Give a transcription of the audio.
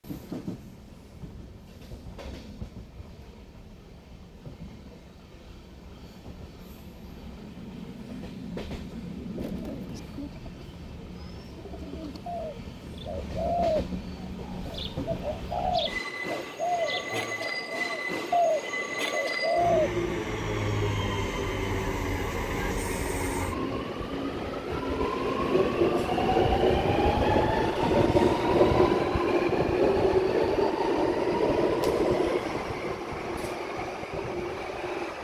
(no speech)